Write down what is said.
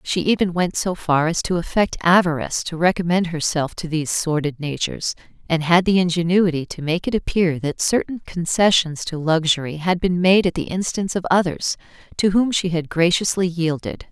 She even went so far as to affect avarice to recommend herself to these sordid natures, and had the ingenuity to make it appear that certain concessions to luxury had been made at the instance of others, to whom she had graciously yielded.